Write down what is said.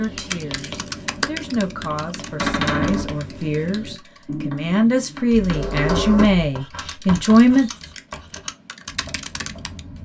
her tears. There's no cause for sighs or fears. Command as freely as you may. Enjoyment